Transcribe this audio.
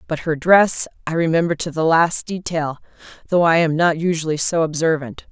But her dress I remember to the last detail, though I am not usually so observant.